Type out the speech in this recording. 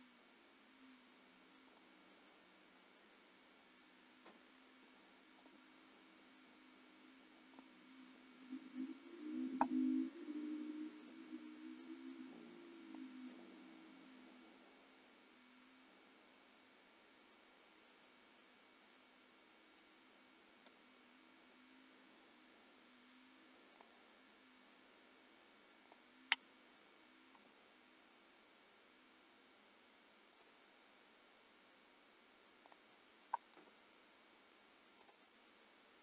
(no speech)